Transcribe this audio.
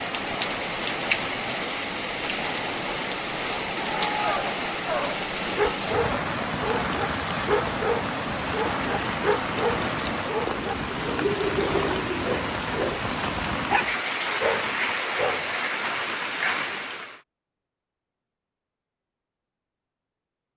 (no speech)